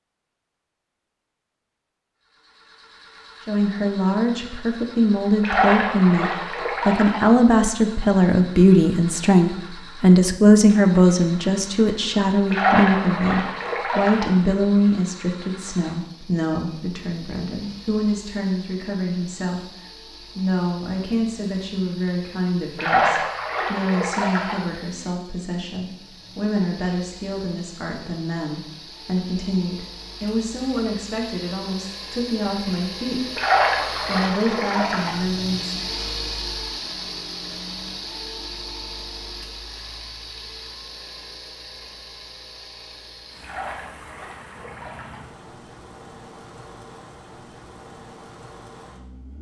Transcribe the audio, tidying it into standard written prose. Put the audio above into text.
showing her large, perfectly molded throat and neck like an alabaster pillar of beauty and strength, and disclosing her bosom just to its shadowy pink rim, white and billowy as drifted snow. "No," returned Brandon, who in his turn was recovering himself. "No, I can't say that you were very kind at first." Mary soon recovered her self-possession. Women are better skilled in this art than men, and continued, "It was so unexpected it almost took me off my feet." When I laid back in remembrance,